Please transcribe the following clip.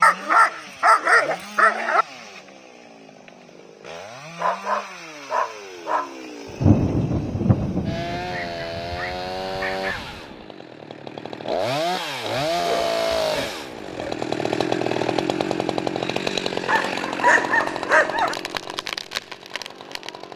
(no speech)